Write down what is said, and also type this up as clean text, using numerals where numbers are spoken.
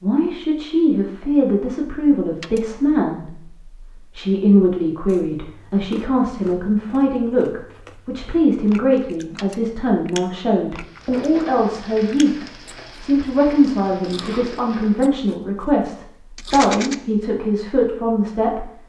Why should she have feared the disapproval of this man? She inwardly queried, as she cast him a confiding look, which pleased him greatly, as his tone now showed, and all else her youth seemed to reconcile him to this unconventional request. Bowing, he took his foot from the step,